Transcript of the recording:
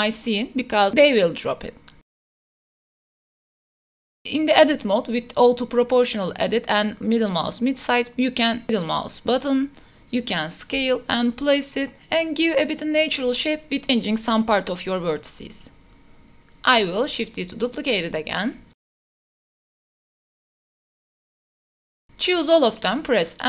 my scene because they will drop it. In the edit mode with auto proportional edit and middle mouse mid-size, you can middle mouse button, you can scale and place it and give a bit of natural shape with changing some part of your vertices. I will shift it to duplicate it again. Choose all of them, press